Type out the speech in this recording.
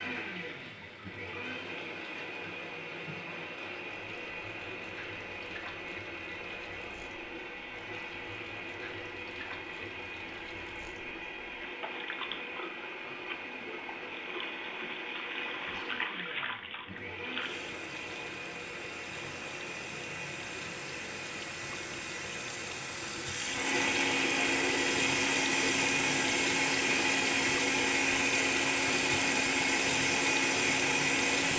(no speech)